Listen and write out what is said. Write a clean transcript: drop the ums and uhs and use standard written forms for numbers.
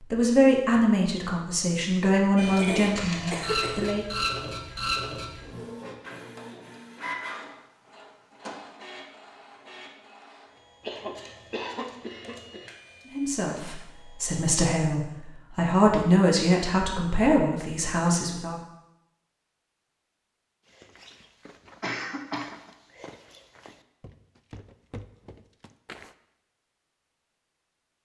There was a very animated conversation going on among the gentlemen. The lady... Himself, said Mr. Hale. I hardly know as yet how to compare one of these houses with our...